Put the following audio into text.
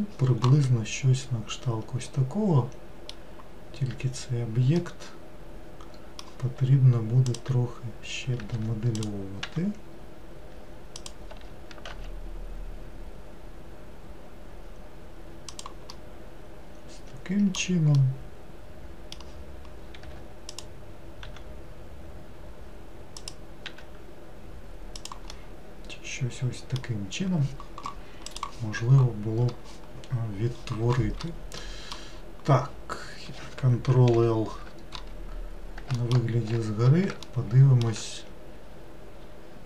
Приблизно щось на кшталт ось такого, тільки цей об'єкт потрібно буде трохи ще домоделювати. Ось таким чином. Щось ось таким чином можливо було б відтворити. Так, Ctrl-L на вигляді згори, подивимось